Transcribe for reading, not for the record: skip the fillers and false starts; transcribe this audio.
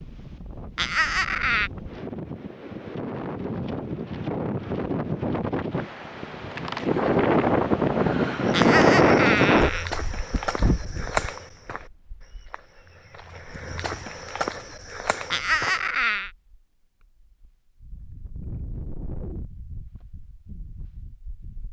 Ah!